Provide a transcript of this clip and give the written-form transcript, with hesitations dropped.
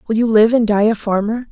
Will you live and die a farmer?